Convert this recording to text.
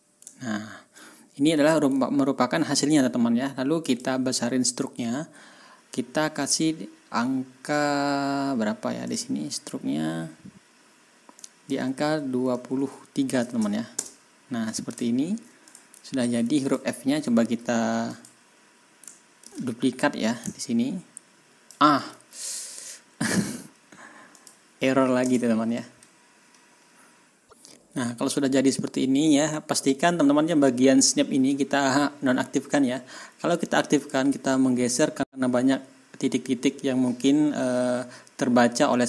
Nah, ini adalah merupakan hasilnya teman-teman ya. Lalu kita besarin struknya. Kita kasih angka berapa ya di sini? Struknya di angka 23 teman-teman ya. Nah, seperti ini. Sudah jadi huruf F-nya, coba kita duplikat ya di sini. Error lagi teman-teman ya. Nah, kalau sudah jadi seperti ini ya, pastikan teman-temannya bagian snap ini kita nonaktifkan ya. Kalau kita aktifkan, kita menggeser karena banyak titik-titik yang mungkin terbaca oleh